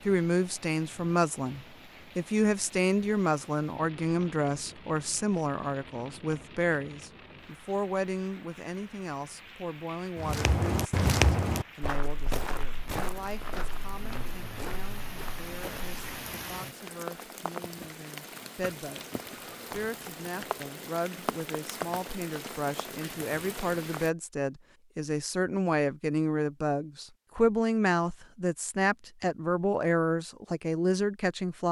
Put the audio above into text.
To remove stains from muslin. If you have stained your muslin or gingham dress or similar articles with berries, before wetting with anything else, pour boiling water through the stains and they will disappear. Your life is common and brown and clear as the box of earth moving over bedbugs. Spirits of naphtha rubbed with a small painter's brush into every part of the bedstead is a certain way of getting rid of bugs. Quibbling mouth that snapped at verbal errors like a lizard catching flies.